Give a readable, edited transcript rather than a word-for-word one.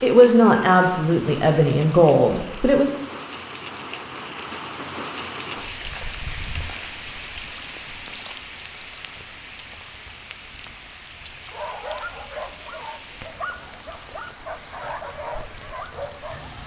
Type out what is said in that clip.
It was not absolutely ebony and gold, but it was...